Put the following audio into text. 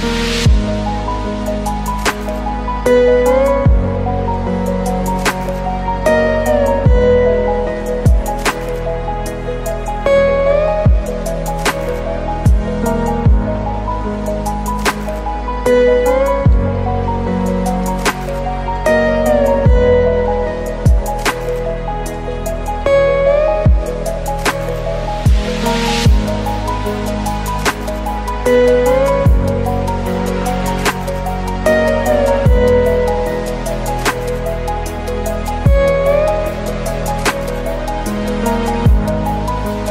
(no speech)